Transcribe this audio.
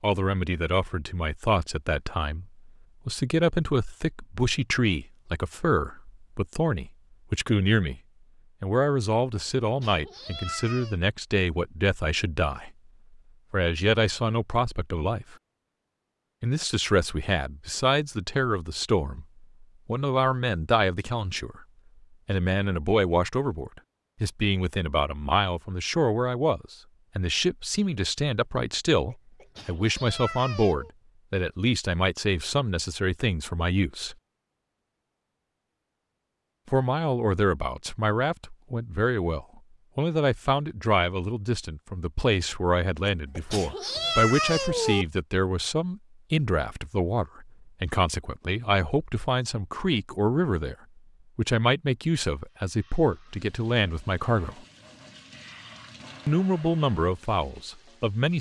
All the remedy that offered to my thoughts at that time was to get up into a thick, bushy tree, like a fir, but thorny, which grew near me, and where I resolved to sit all night and consider the next day what death I should die, for as yet I saw no prospect of life. In this distress we had, besides the terror of the storm, one of our men die of the calenture, and a man and a boy washed overboard, this being within about a mile from the shore where I was, and the ship seeming to stand upright still. I wished myself on board, that at least I might save some necessary things for my use. For a mile or thereabouts, my raft went very well, only that I found it drive a little distant from the place where I had landed before, by which I perceived that there was some indraft of the water, and consequently I hoped to find some creek or river there, which I might make use of as a port to get to land with my cargo. Innumerable number of fowls, of many